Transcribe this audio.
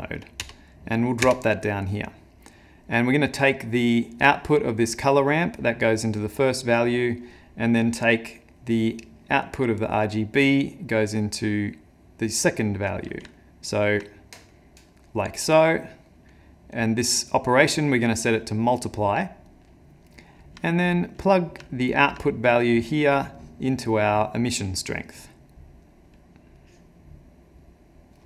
mode. And we'll drop that down here. And we're going to take the output of this color ramp that goes into the first value, and then take the output of the RGB goes into the second value. So like so. And this operation, we're going to set it to multiply. And then plug the output value here into our emission strength.